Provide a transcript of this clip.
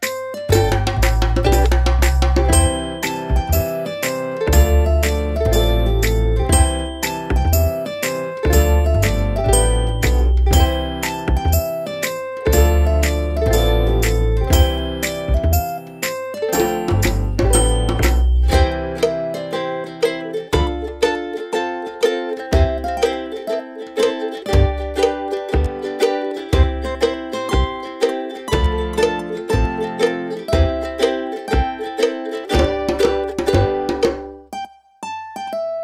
(no speech)